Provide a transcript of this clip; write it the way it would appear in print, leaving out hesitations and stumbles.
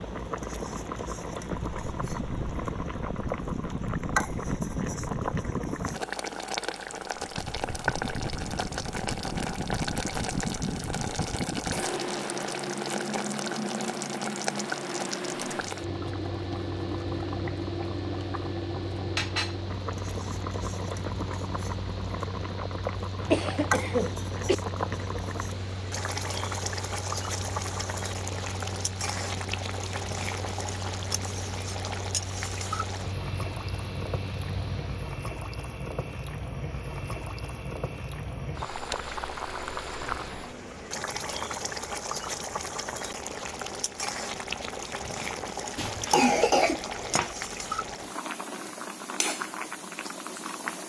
(no speech)